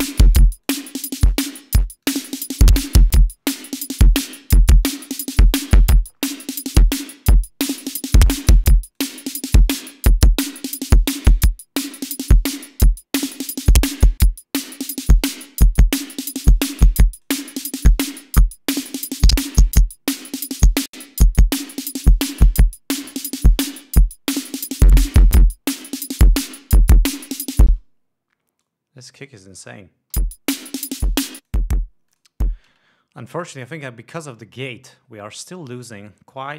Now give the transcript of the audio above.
This kick is insane. Unfortunately, I think that because of the gate, we are still losing quite